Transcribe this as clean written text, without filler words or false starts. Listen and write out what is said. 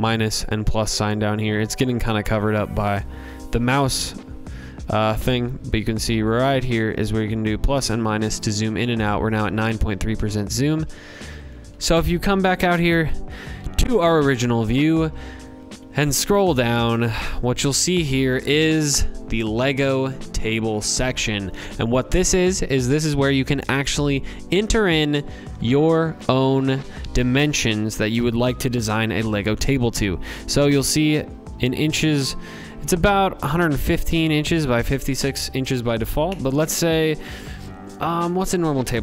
minus and plus sign down here. It's getting kind of covered up by the mouse thing, but you can see right here is where you can do plus and minus to zoom in and out. We're now at 9.3% zoom. So if you come back out here to our original view and scroll down, what you'll see here is the Lego table section. And what this is where you can actually enter in your own dimensions that you would like to design a Lego table to. So you'll see in inches, it's about 115 inches by 56 inches by default, but let's say, what's a normal table?